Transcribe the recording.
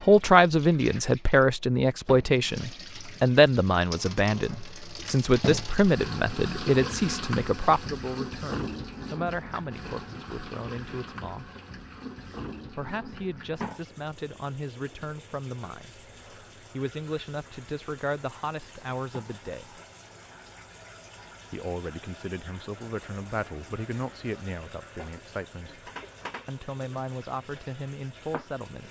Whole tribes of Indians had perished in the exploitation, and then the mine was abandoned, since with this primitive method it had ceased to make a profitable return, no matter how many corpses were thrown into its maw. Perhaps he had just dismounted on his return from the mine. He was English enough to disregard the hottest hours of the day. He already considered himself a veteran of battle, but he could not see it near without feeling excitement. Until my mine was offered to him in full settlement,